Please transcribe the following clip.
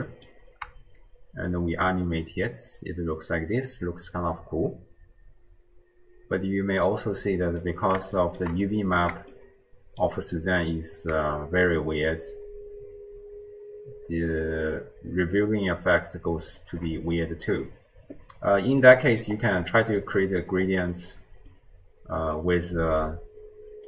and we animate it. It looks like this, looks kind of cool. But you may also see that because of the UV map of Suzanne is very weird, the revealing effect goes to be weird too. In that case, you can try to create a gradient with